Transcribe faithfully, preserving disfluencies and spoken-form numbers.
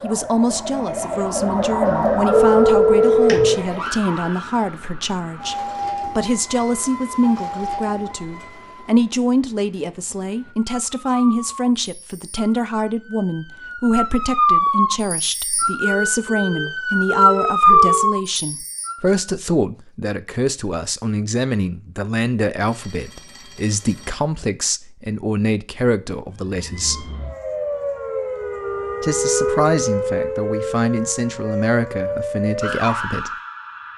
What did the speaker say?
He was almost jealous of Rosamond Jordan when he found how great a hold she had obtained on the heart of her charge. But his jealousy was mingled with gratitude, and he joined Lady Eversley in testifying his friendship for the tender-hearted woman who had protected and cherished the heiress of Raynham in the hour of her desolation. First thought that occurs to us on examining the Lander alphabet is the complex and ornate character of the letters. It is a surprising fact that we find in Central America a phonetic alphabet.